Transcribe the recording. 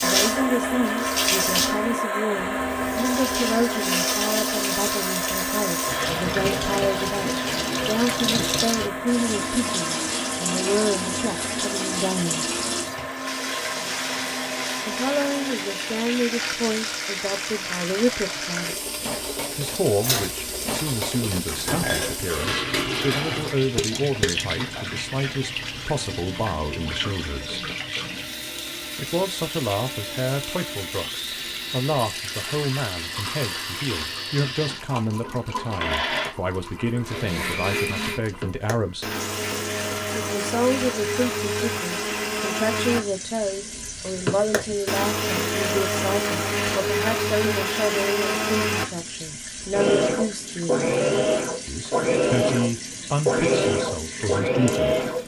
Raising the sun with the promise of war, numbers devoted and far up on the battlements and turrets of the great towers about, dancing and spelled a queenly pity, and the whir of the trucks coming down. The following is the standard point adopted by the Whippet clan. His form, which soon assumed a stoutish appearance, stood a little over the ordinary height with the slightest possible bow in the shoulders. It was such a laugh as Herr Teufelsdrock's, a laugh of the whole man from head to heel. You have just come in the proper time, for I was beginning to think that I should have to beg from the Arabs. With the soles of the feet to tickle, contraction of the toes, or involuntary laughter would be exciting, or perhaps only a shuddering or skin contraction, known as goose stealing. That he unfits himself for his duty,